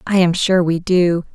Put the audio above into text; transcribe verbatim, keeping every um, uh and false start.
I am sure we do.